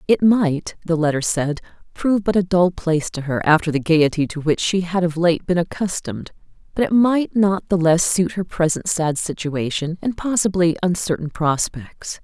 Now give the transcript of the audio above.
It might, the letter said, prove but a dull place to her after the gaiety to which she had of late been accustomed, but it might not the less suit her present sad situation and possibly uncertain prospects.